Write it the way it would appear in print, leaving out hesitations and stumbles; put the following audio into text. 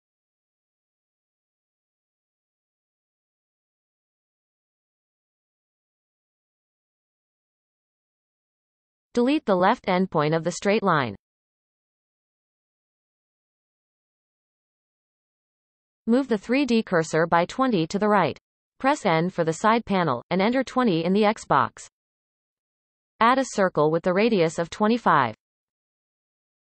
Delete the left endpoint of the straight line. Move the 3D cursor by 20 to the right. Press N for the side panel, and enter 20 in the X box. Add a circle with the radius of 25.